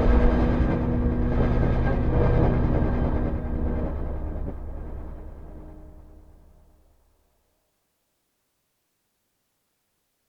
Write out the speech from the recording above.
(no speech)